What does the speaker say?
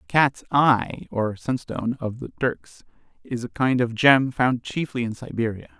Cat's eye, or sunstone of the Turks, is a kind of gem found chiefly in Siberia.